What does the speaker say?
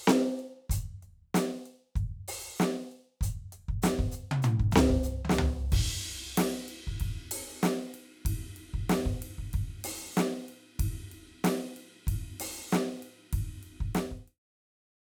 (no speech)